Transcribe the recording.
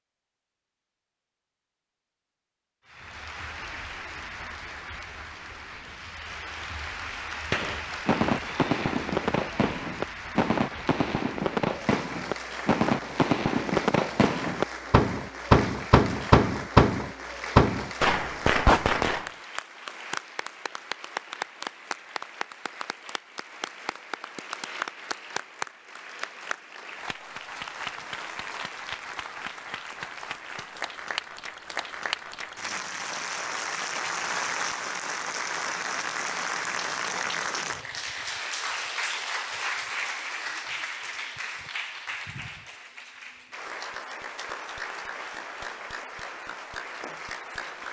(no speech)